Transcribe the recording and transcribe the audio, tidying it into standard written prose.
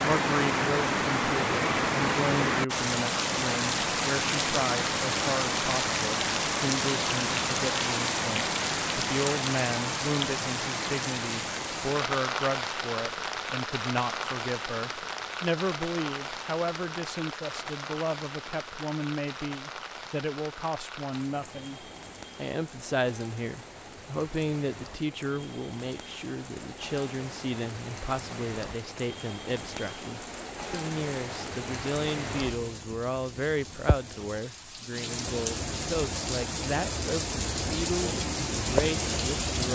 Marguerite rose from the table and joined the group in the next room, where she tried, as hard as possible, to induce him to forget the incident. But the old man, wounded in his dignity, bore her a grudge for it, and could not forgive her. Never believe, however disinterested the love of a kept woman may be, that it will cost one nothing. I emphasize them here, hoping that the teacher will make sure that the children see them and possibly that they state them abstractly. For years, the Brazilian beetles were all very proud to wear green and gold coats like that of the beetles race which